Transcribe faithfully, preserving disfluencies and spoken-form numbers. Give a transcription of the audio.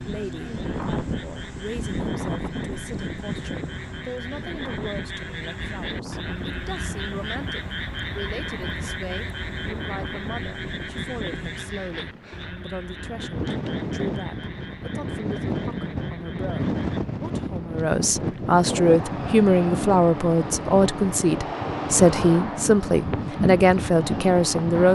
lady in a corridor, raising himself into a sitting posture. There was nothing in the world to him like flowers. It does seem romantic. Related in this way, replied her mother. She followed him slowly, but on the threshold drew back, a thoughtful little pucker on her brow. What Homer Rose? Asked Ruth, humouring the flower poet's odd conceit. Said he, simply, and again fell to caressing the rose.